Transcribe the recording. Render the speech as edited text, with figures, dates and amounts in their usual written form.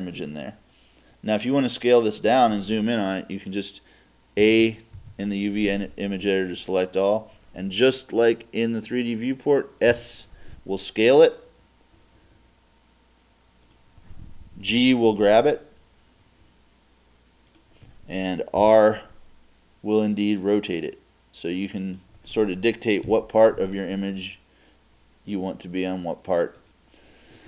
image in there. Now if you want to scale this down and zoom in on it, you can just A in the UV image editor to select all, and just like in the 3D viewport, S will scale it, G will grab it, and R will indeed rotate it. So you can sort of dictate what part of your image you want to be on what part.